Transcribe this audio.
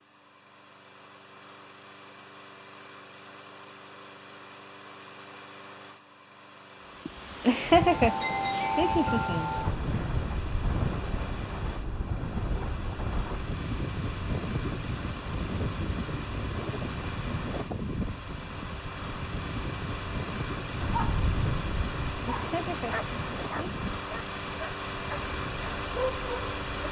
(no speech)